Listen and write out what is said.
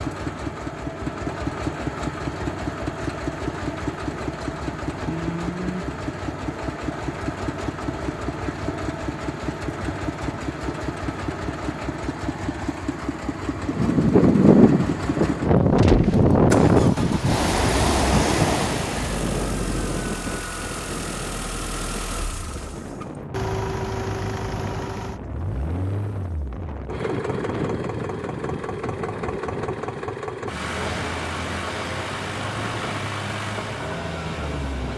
(no speech)